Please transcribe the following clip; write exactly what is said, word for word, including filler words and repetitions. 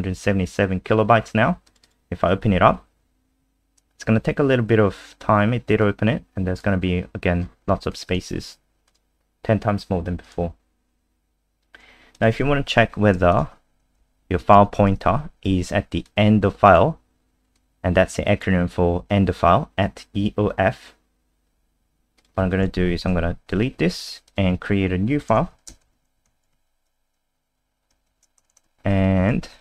one hundred seventy-seven kilobytes now. If I open it up, it's going to take a little bit of time. It did open it, and there's going to be, again, lots of spaces, ten times more than before. Now, if you want to check whether your file pointer is at the end of file, and that's the acronym for end of file, at E O F, what I'm going to do is I'm going to delete this and create a new file. And